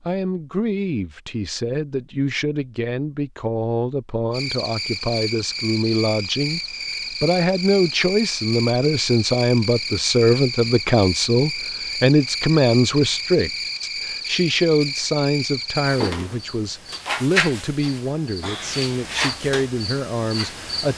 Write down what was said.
"I am grieved," he said, "that you should again be called upon to occupy this gloomy lodging, but I had no choice in the matter, since I am but the servant of the council, and its commands were strict." She showed signs of tiring, which was little to be wondered at, seeing that she carried in her arms a